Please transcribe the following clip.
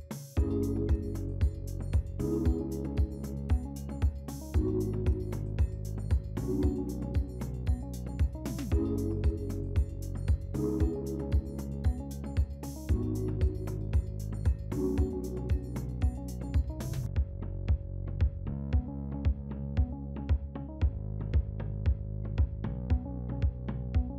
(no speech)